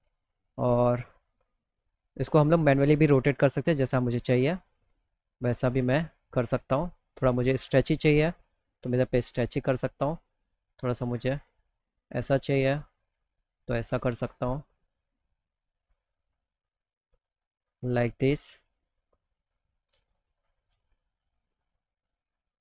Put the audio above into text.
और इसको हम लोग मैनुअली भी रोटेट कर सकते हैं, जैसा मुझे चाहिए वैसा भी मैं कर सकता हूँ। थोड़ा मुझे स्ट्रेची चाहिए तो मैं इधर पे स्ट्रेची कर सकता हूँ, थोड़ा सा मुझे ऐसा चाहिए तो ऐसा कर सकता हूँ, लाइक दिस।